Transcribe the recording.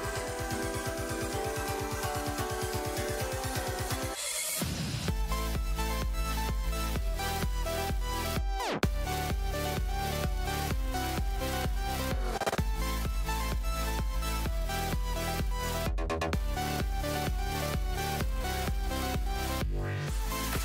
(no speech)